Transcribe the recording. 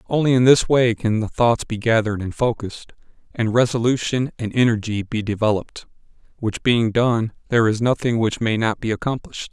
Only in this way can the thoughts be gathered and focused, and resolution and energy be developed, which being done, there is nothing which may not be accomplished.